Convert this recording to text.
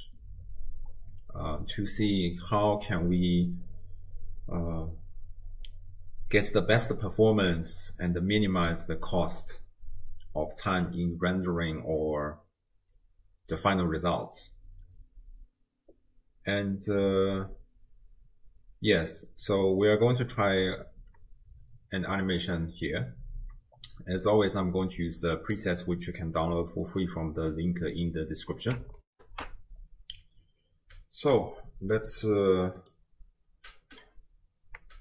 to see how can we get the best performance and minimize the cost of time in rendering or the final results. And yes, so we are going to try an animation here. As always, I'm going to use the presets which you can download for free from the link in the description. So let's